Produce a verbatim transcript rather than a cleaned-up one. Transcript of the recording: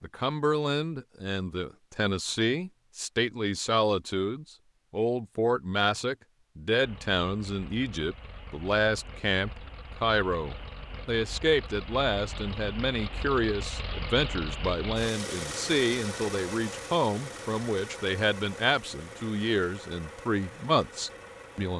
the Cumberland and the Tennessee, stately solitudes, old Fort Massac, dead towns in Egypt, the last camp, Cairo. They escaped at last and had many curious adventures by land and sea until they reached home, from which they had been absent two years and three months.